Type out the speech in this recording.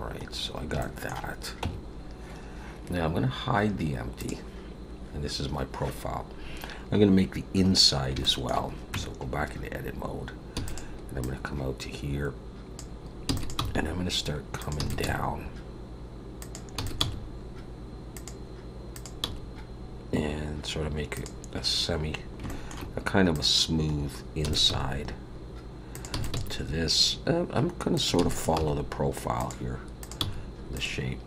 Alright, so I got that. Now I'm going to hide the empty, and this is my profile. I'm going to make the inside as well. So go back into edit mode, and I'm going to come out to here, and I'm going to start coming down. And sort of make it a kind of a smooth inside to this. I'm going to sort of follow the profile here, the shape.